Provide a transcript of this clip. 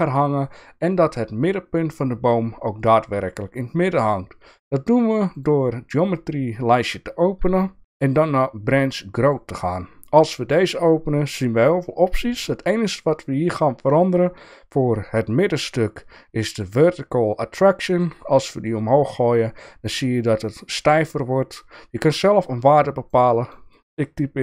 hangen en dat het middenpunt van de boom ook daadwerkelijk in het midden hangt. Dat doen we door het geometry lijstje te openen en dan naar branch growth te gaan. Als we deze openen zien we heel veel opties. Het enige wat we hier gaan veranderen voor het middenstuk is de vertical attraction. Als we die omhoog gooien dan zie je dat het stijver wordt. Je kunt zelf een waarde bepalen. Ik type